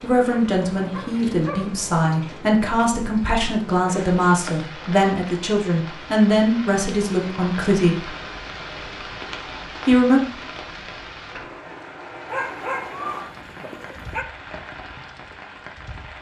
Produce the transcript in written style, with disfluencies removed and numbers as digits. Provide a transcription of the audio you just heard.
The reverend gentleman heaved a deep sigh and cast a compassionate glance at the master, then at the children, and then rested his look on Clitty. He remembered.